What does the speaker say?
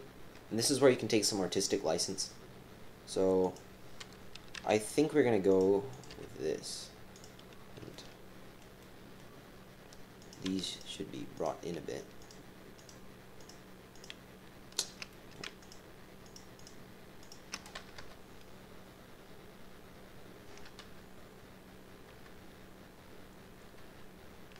And this is where you can take some artistic license. So I think we're going to go with this. And these should be brought in a bit.